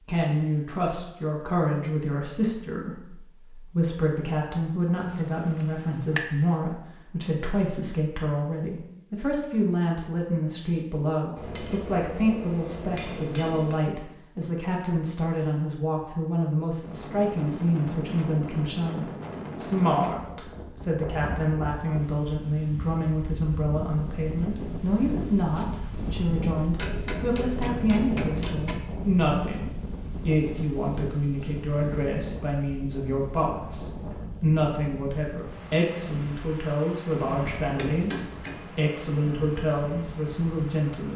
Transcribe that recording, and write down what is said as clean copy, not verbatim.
"Can you trust your courage with your sister?" whispered the captain, who had not forgotten the references to Nora, which had twice escaped her already. The first few lamps lit in the street below looked like faint little specks of yellow light as the captain started on his walk through one of the most striking scenes which England can show. "Smart," said the captain, laughing indulgently and drumming with his umbrella on the pavement. "No, you have not," she rejoined. "You have left out the end of your story." "Nothing. If you want to communicate your address by means of your box. Nothing whatever. Excellent hotels for large families. Excellent hotels for single gentlemen.